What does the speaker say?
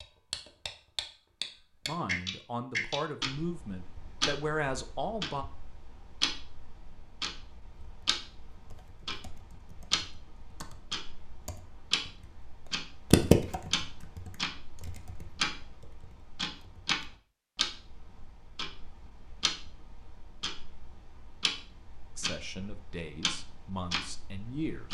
mind on the part of movement that whereas all succession of days, months, and years.